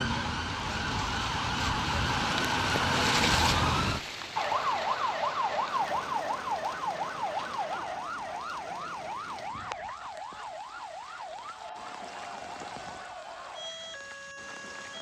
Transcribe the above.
(no speech)